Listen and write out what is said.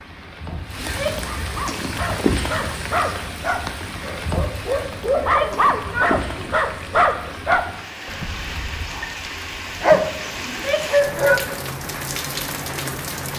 (no speech)